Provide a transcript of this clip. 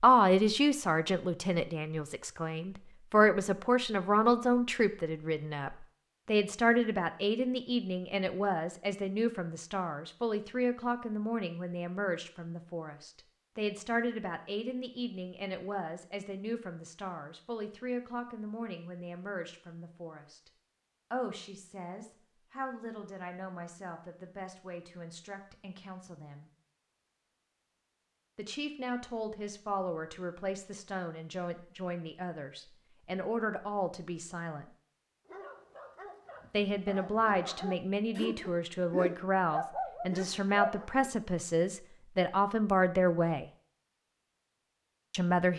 "Ah, it is you, Sergeant," Lieutenant Daniels exclaimed, for it was a portion of Ronald's own troop that had ridden up. They had started about 8 in the evening, and it was, as they knew from the stars, fully 3 o'clock in the morning when they emerged from the forest. They had started about 8 in the evening, and it was, as they knew from the stars, fully 3 o'clock in the morning when they emerged from the forest. "Oh," she says, "how little did I know myself that the best way to instruct and counsel them." The chief now told his follower to replace the stone and join the others, and ordered all to be silent. They had been obliged to make many detours to avoid corrals and to surmount the precipices that often barred their way. "Your mother